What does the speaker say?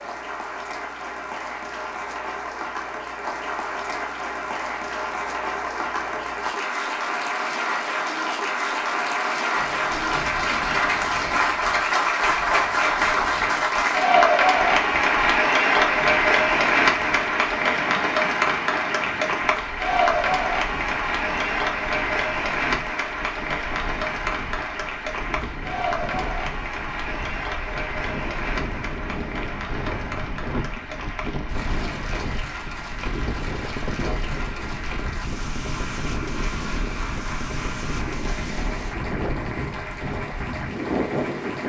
(no speech)